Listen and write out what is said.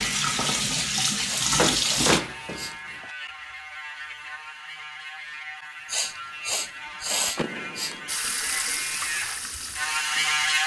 (no speech)